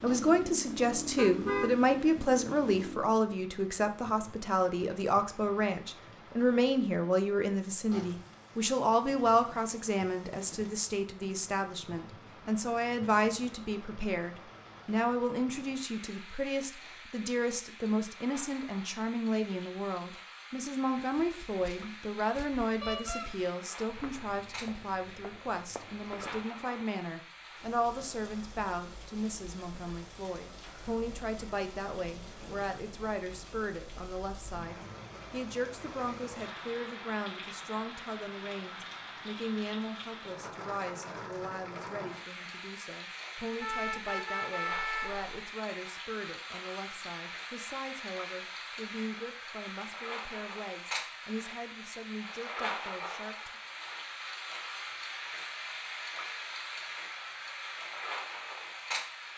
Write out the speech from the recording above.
I was going to suggest, too, that it might be a pleasant relief for all of you to accept the hospitality of the Oxbow Ranch and remain here while you are in the vicinity. We shall all be well cross-examined as to the state of the establishment, and so I advise you to be prepared. Now I will introduce you to the prettiest, the dearest, the most innocent and charming lady in the world." Mrs. Montgomery Floyd, though rather annoyed by this appeal, still contrived to comply with the request in the most dignified manner, and all the servants bowed to Mrs. Montgomery Floyd. The pony tried to bite that way, whereat its rider spurred it on the left side. He had jerked the broncho's head clear of the ground with a strong tug on the reins, making the animal helpless to rise until the lad was ready for him to do so. The pony tried to bite that way, whereat its rider spurred it on the left side. His sides, however, were being gripped by a muscular pair of legs, and his head was suddenly jerked up by a sharp